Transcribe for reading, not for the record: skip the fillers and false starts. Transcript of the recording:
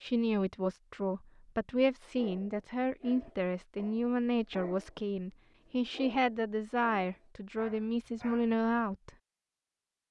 She knew it was true, but we have seen that her interest in human nature was keen, and she had a desire to draw the Misses Molyneux out.